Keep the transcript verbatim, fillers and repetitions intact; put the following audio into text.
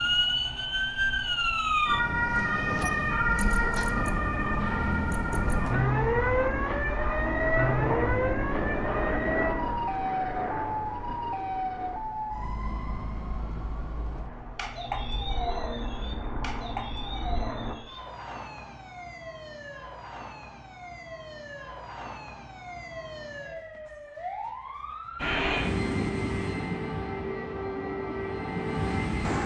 (no speech)